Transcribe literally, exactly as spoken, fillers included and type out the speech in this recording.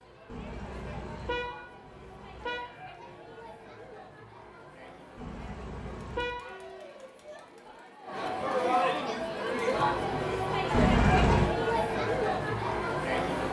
(no speech)